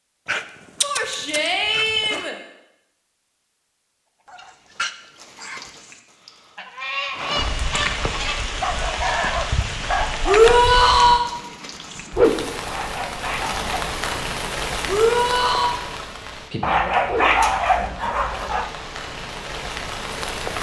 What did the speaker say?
For shame!